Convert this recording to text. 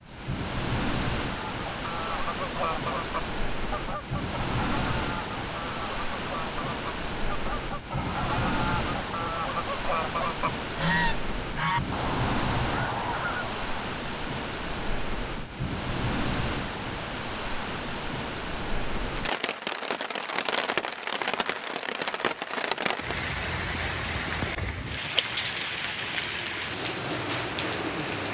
(no speech)